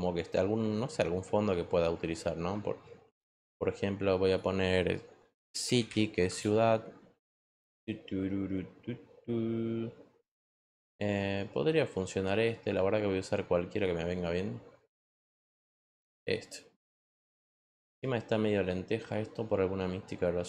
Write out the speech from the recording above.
como que esté algún fondo que pueda utilizar, ¿no? Por ejemplo, voy a poner city, que es ciudad. Podría funcionar la verdad que voy a usar cualquiera que me venga bien. Encima está medio lenteja esto por alguna mística razón.